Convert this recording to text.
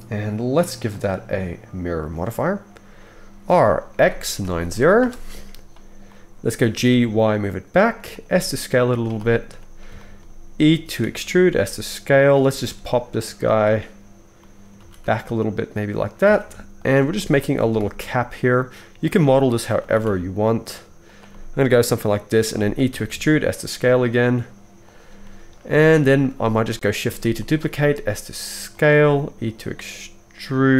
And let's give that a mirror modifier. RX90. Let's go G, Y, move it back. S to scale it a little bit. E to extrude, S to scale. Let's just pop this guy back a little bit, maybe like that. And we're just making a little cap here. You can model this however you want. I'm gonna go something like this, and then E to extrude, S to scale again. And then I might just go Shift D to duplicate, S to scale, E to extrude.